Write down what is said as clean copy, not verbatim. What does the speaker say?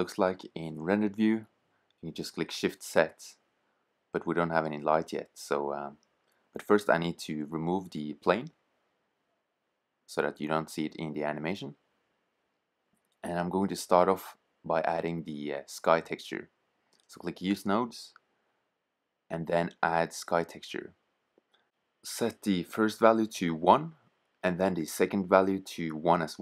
looks like in rendered view. You just click Shift Set, but we don't have any light yet. So, but first I need to remove the plane so that you don't see it in the animation. And I'm going to start off by adding the sky texture. So click Use Nodes and then add sky texture. Set the first value to 1 and then the second value to 1 as well.